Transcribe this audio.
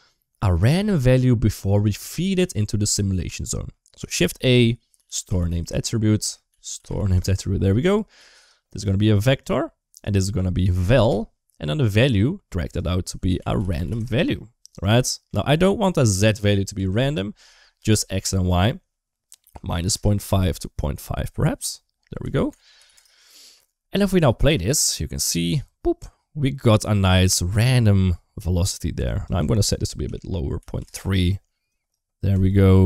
a random value before we feed it into the simulation zone. So Shift A, store named attribute, there we go. This is going to be a vector, and this is going to be val, and then the value, drag that out to be a random value, right? Now I don't want a z value to be random, just x and y, minus 0.5 to 0.5 perhaps. There we go. And if we now play this, you can see, boop, we got a nice random velocity there. Now I'm going to set this to be a bit lower, 0.3. There we go.